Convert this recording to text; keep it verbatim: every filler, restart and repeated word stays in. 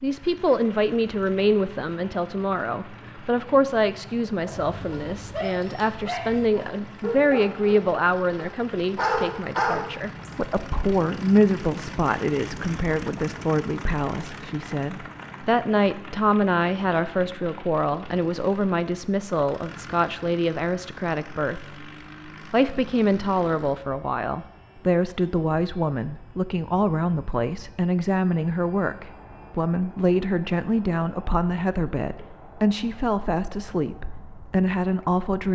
These people invite me to remain with them until tomorrow, but of course I excuse myself from this, and after spending a very agreeable hour in their company, take my departure. "What a poor, miserable spot it is compared with this lordly palace," she said. That night Tom and I had our first real quarrel, and it was over my dismissal of the Scotch lady of aristocratic birth. Life became intolerable for a while. There stood the wise woman, looking all round the place, and examining her work. Woman laid her gently down upon the heather bed, and she fell fast asleep, and had an awful dream.